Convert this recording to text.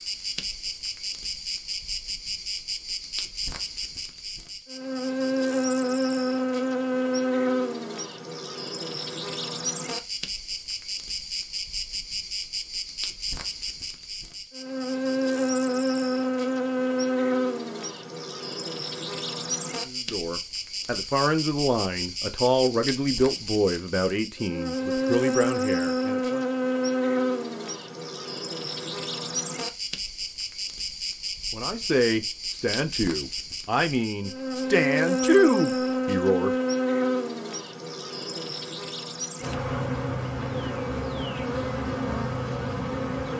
Door. At the far end of the line, a tall, ruggedly built boy of about 18, with curly brown hair and a When I say, stand to, I mean, stand to, he roared.